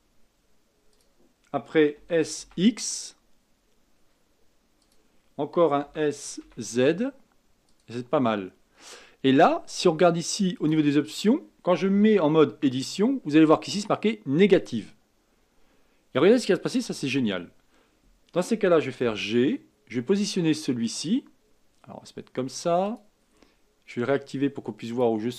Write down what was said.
Après SX, encore un SZ, c'est pas mal. Et là, si on regarde ici au niveau des options, quand je mets en mode édition, vous allez voir qu'ici c'est marqué négative. Et regardez ce qui va se passer, ça c'est génial. Dans ces cas-là, je vais faire G, je vais positionner celui-ci. Alors on va se mettre comme ça. Je vais le réactiver pour qu'on puisse voir où je